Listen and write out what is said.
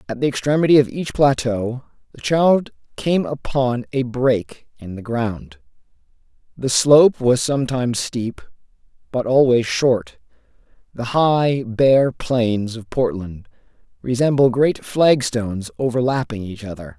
At the extremity of each plateau, the child came upon a break in the ground. The slope was sometimes steep, but always short. The high, bare plains of Portland resemble great flagstones overlapping each other.